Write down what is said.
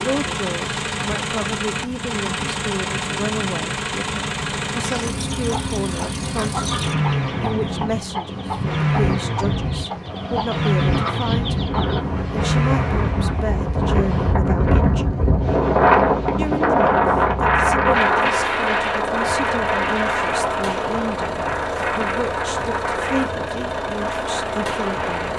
Therefore, you might probably even want to be able to run away with her to some obscure corner of the continent in which messengers from the Queen's judges would not be able to find her, and she might perhaps bear the journey without injury. During the month that the civilities felt a considerable interest in London, of which Dr. Fleabody, which the Philippines